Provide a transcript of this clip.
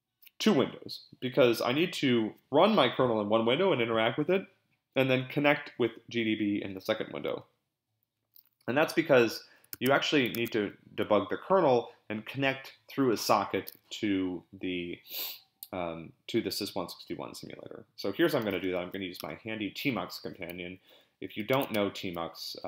two windows, because I need to run my kernel in one window and interact with it, and then connect with GDB in the second window. And that's because you actually need to debug the kernel and connect through a socket to the Sys161 simulator. So here's how I'm going to do that. I'm going to use my handy tmux companion. If you don't know tmux,